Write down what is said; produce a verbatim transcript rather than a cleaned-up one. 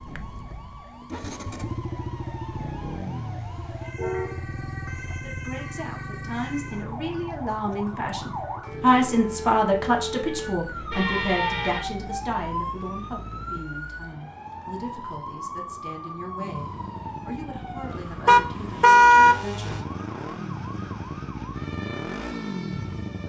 Breaks out at times in a really alarming fashion. Hyacinth's father clutched a pitchfork and prepared to dash into the sty in the forlorn hope of being in time. The difficulties that stand in your way, or you would hardly have undertaken such an adventure.